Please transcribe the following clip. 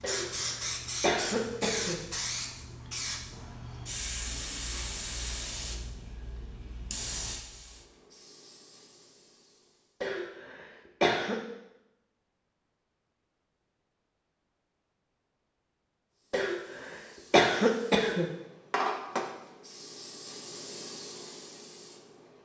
(no speech)